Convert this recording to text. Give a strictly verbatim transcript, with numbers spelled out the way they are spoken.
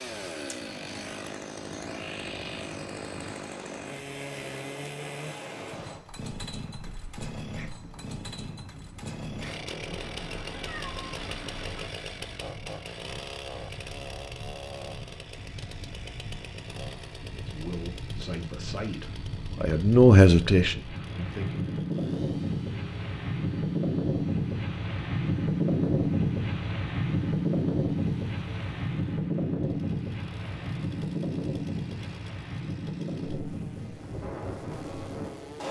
Side by side. I had no hesitation.